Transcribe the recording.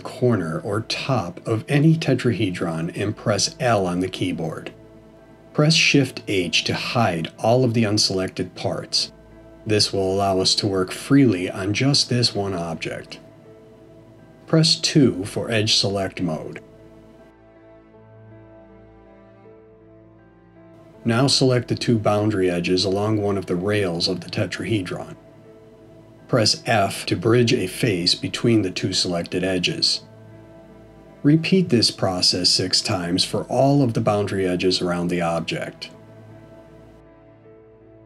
corner or top of any tetrahedron and press L on the keyboard. Press Shift-H to hide all of the unselected parts. This will allow us to work freely on just this one object. Press 2 for Edge Select mode. Now select the 2 boundary edges along one of the rails of the tetrahedron. Press F to bridge a face between the 2 selected edges. Repeat this process 6 times for all of the boundary edges around the object.